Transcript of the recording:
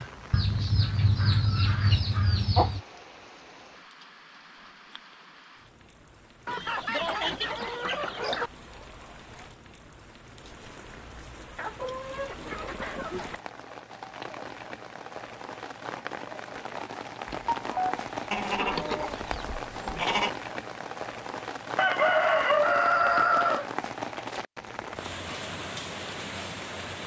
(no speech)